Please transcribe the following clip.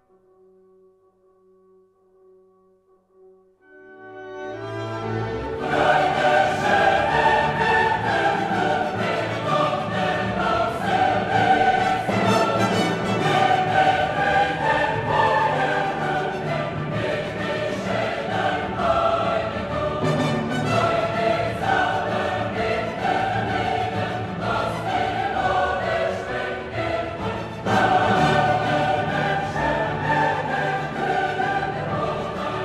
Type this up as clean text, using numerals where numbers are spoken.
(no speech)